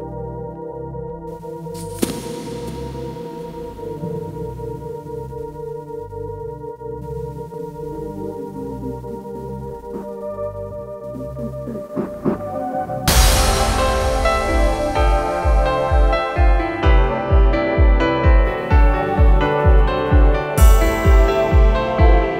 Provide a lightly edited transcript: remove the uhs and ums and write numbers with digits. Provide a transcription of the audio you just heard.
(no speech)